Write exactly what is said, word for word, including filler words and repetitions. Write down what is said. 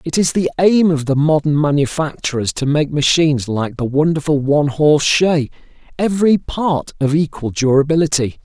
It is the aim of the modern manufacturers to make machines like the wonderful one-horse Shay, every part of equal durability.